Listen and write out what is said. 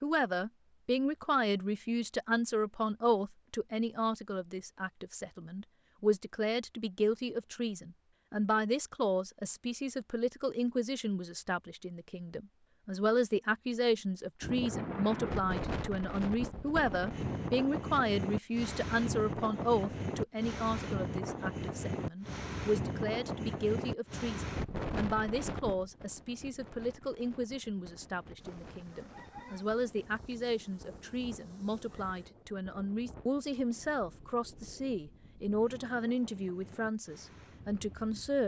Whoever, being required, refused to answer upon oath to any article of this act of settlement, was declared to be guilty of treason, and by this clause a species of political inquisition was established in the kingdom, as well as the accusations of treason multiplied to an unreasonable. Whoever, being required, refused to answer upon oath to any article of this act of settlement, was declared to be guilty of treason, and by this clause a species of political inquisition was established in the kingdom, as well as the accusations of treason multiplied to an unreasonable. Wolsey himself crossed the sea in order to have an interview with Francis, and to conserve